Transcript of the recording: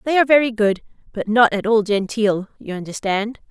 They are very good, but not at all genteel, you understand.